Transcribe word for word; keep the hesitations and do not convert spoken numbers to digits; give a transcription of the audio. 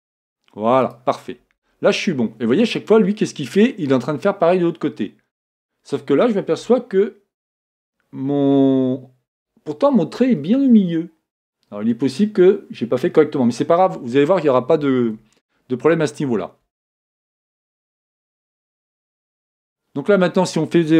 Voilà, parfait. Là, je suis bon. Et vous voyez, chaque fois, lui, qu'est-ce qu'il fait? Il est en train de faire pareil de l'autre côté. Sauf que là, je m'aperçois que mon... Pourtant, mon trait est bien au milieu. Alors, il est possible que je n'ai pas fait correctement. Mais c'est pas grave, vous allez voir qu'il n'y aura pas de, de problème à ce niveau-là. Donc là, maintenant, si on fait